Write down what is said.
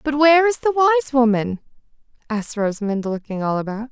"But where is the wise woman?" asked Rosamond, looking all about.